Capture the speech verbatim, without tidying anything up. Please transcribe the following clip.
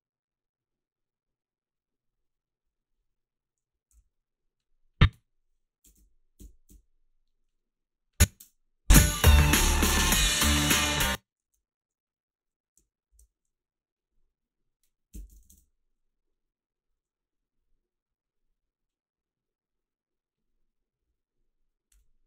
(no speech)